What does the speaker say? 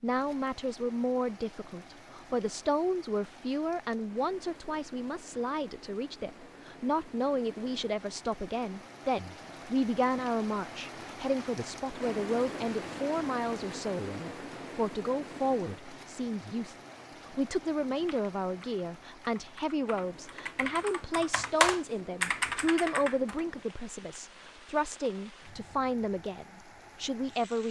Now matters were more difficult, for the stones were fewer, and once or twice we must slide to reach them, not knowing if we should ever stop again. Then we began our march, heading for the spot where the road ended 4 miles or so, for to go forward seemed useless. We took the remainder of our gear and heavy robes, and having placed stones in them, threw them over the brink of the precipice, trusting to find them again, should we ever reach